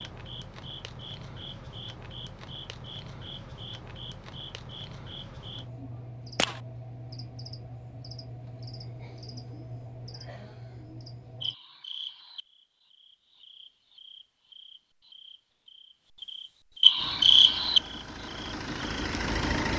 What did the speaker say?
(no speech)